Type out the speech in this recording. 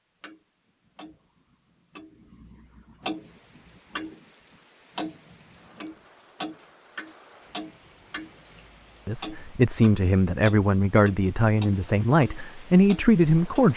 It seemed to him that everyone regarded the Italian in the same light, and he treated him cordially.